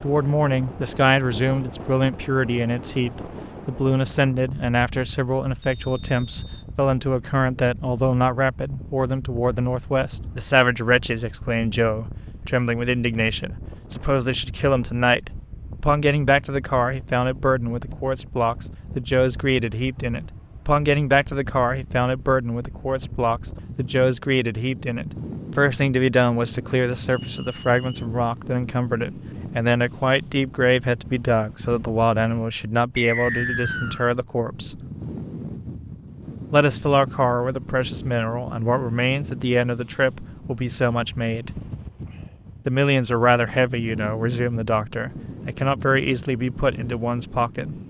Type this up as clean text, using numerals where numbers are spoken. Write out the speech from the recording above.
Toward morning, the sky had resumed its brilliant purity and its heat. The balloon ascended, and after several ineffectual attempts, fell into a current that, although not rapid, bore them toward the northwest. "The savage wretches!" exclaimed Joe, trembling with indignation. "Suppose they should kill him tonight!" Upon getting back to the car, he found it burdened with the quartz blocks that Joe's greed had heaped in it. First thing to be done was to clear the surface of the fragments of rock that encumbered it, and then a quite deep grave had to be dug so that the wild animals should not be able to disinter the corpse. Let us fill our car with the precious mineral, and what remains at the end of the trip will be so much made. "The millions are rather heavy, you know," resumed the doctor. "They cannot very easily be put into one's pocket."